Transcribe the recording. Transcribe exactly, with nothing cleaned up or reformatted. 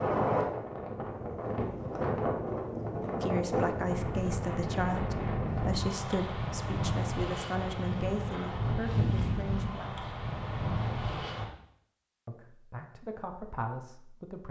Fierce black eyes gazed at the child, as she stood speechless with astonishment, gazing at the perfectly strange black. Back to the Copper Palace with the